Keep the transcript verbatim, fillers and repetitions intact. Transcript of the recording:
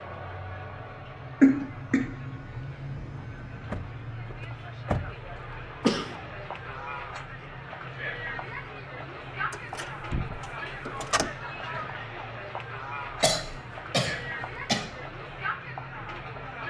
(no speech)